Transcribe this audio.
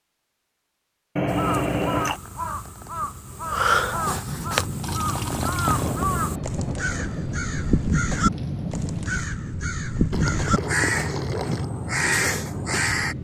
(no speech)